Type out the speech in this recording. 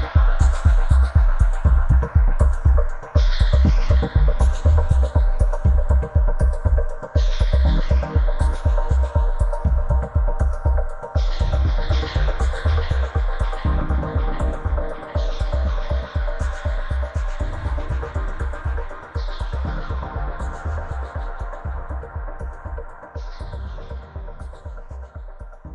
(no speech)